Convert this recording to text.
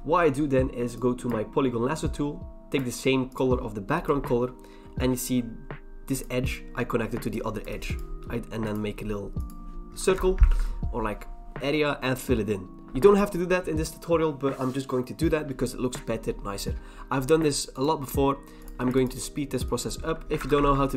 What I do then is go to my polygon lasso tool, take the same color of the background color, and you see this edge I connected to the other edge, right? And then make a little circle or like area and fill it in. You don't have to do that in this tutorial, but I'm just going to do that because it looks better, nicer. I've done this a lot before. I'm going to speed this process up. If you don't know how to